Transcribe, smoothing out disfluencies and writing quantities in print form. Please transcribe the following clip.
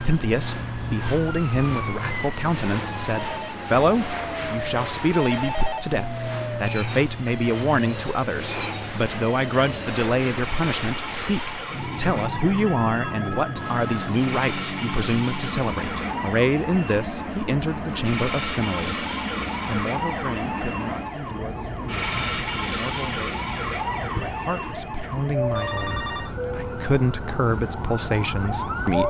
Pentheus, beholding him with wrathful countenance, said, "Fellow, you shall speedily be put to death, that your fate may be a warning to others. But though I grudge the delay of your punishment, speak, tell us who you are, and what are these new rites you presume to celebrate." Arrayed in this, he entered the chamber of Semele. The mortal frame could not endure the splendor of the immortal radiance. My heart was pounding mightily. I couldn't curb its pulsations.